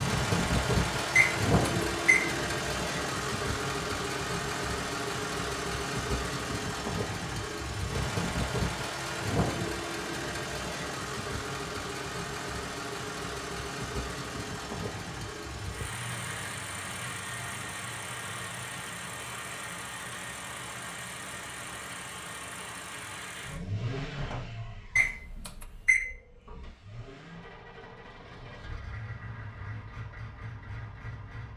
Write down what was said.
(no speech)